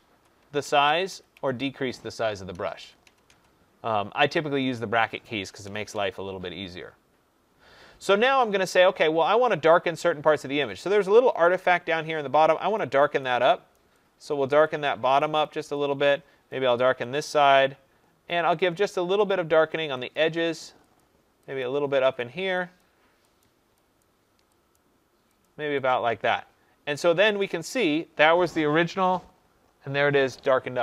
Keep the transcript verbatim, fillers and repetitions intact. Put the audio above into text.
the size or decrease the size of the brush. Um, I typically use the bracket keys because it makes life a little bit easier. So now I'm going to say, okay, well, I want to darken certain parts of the image. So there's a little artifact down here in the bottom. I want to darken that up. So we'll darken that bottom up just a little bit. Maybe I'll darken this side. And I'll give just a little bit of darkening on the edges. Maybe a little bit up in here. Maybe about like that. And so then we can see that was the original, and there it is darkened up.